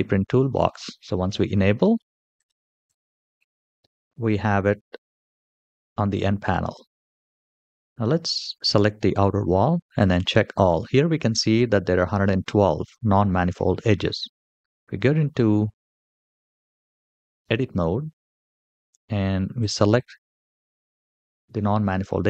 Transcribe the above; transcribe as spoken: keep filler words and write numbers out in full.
print toolbox. So once we enable, we have it on the end panel. Now let's select the outer wall and then check all. Here we can see that there are one hundred twelve non-manifold edges. We go into edit mode and we select the non-manifold